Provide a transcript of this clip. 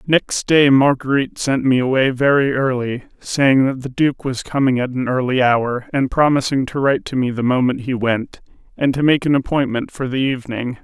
Next day Marguerite sent me away very early, saying that the Duke was coming at an early hour, and promising to write to me the moment he went, and to make an appointment for the evening.